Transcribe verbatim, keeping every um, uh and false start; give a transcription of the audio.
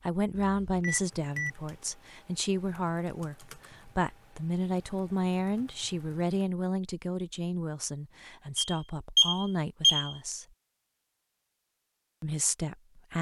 I went round by Missus Davenport's, and she were hard at work, but the minute I told my errand, she were ready and willing to go to Jane Wilson and stop up all night with Alice. From his step,